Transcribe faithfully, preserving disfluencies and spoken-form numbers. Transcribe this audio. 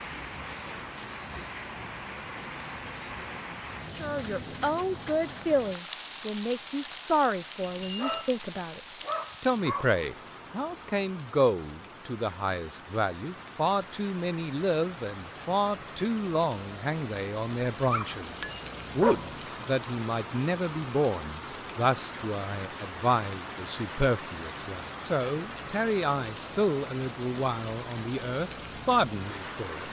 Oh, your own good feeling will make you sorry for when you think about it. Tell me, pray, how came gold to the highest value? Far too many live, and far too long hang they on their branches. Would that he might never be born! Thus do I advise the superfluous one. So tarry I still a little while on the earth, pardon me for it.